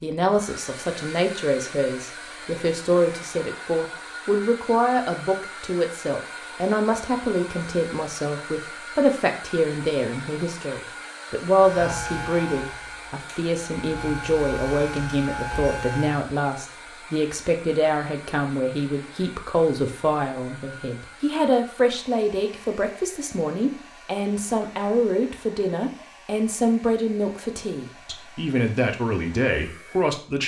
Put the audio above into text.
The analysis of such a nature as hers, with her story to set it forth, would require a book to itself, and I must happily content myself with but a fact here and there in her history. But while thus he brooded, a fierce and evil joy awoke in him at the thought that now at last the expected hour had come where he would heap coals of fire on her head. He had a fresh laid egg for breakfast this morning, and some arrowroot for dinner, and some bread and milk for tea. Even at that early day, Frost the